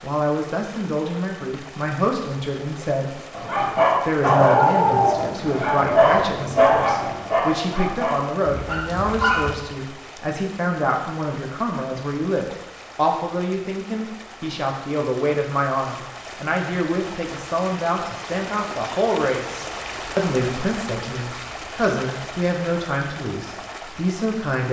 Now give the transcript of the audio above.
While I was thus indulging my grief, my host entered and said there was another man downstairs who had brought your hatchet, Mrs. Bruce, which he picked up on the road, and now restores to you, as he found out from one of your comrades where you lived. Awful though you think him, he shall feel the weight of my arm, and I herewith take a solemn vow to stamp out the whole race." Suddenly the prince said to me, "Cousin, we have no time to lose. Be so kind